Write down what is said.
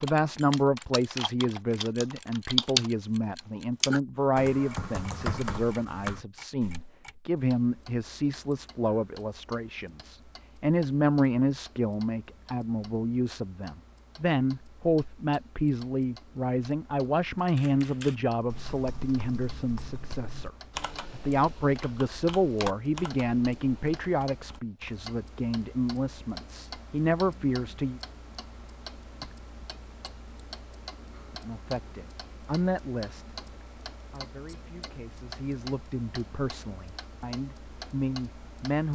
The vast number of places he has visited and people he has met, the infinite variety of things his observant eyes have seen, give him his ceaseless flow of illustrations, and his memory and his skill make admirable use of them. "Then," quoth Mat Peasley, rising, "I wash my hands of the job of selecting Henderson's successor." At the outbreak of the Civil War he began making patriotic speeches that gained enlistments. He never fears to effective. On that list are very few cases he has looked into personally. I mean men